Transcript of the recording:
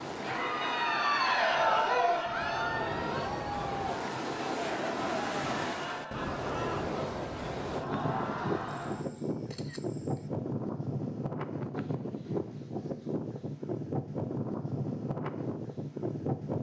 (no speech)